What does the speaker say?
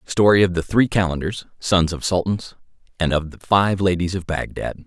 Story of the 3 calendars, sons of sultans, and of the 5 ladies of Baghdad.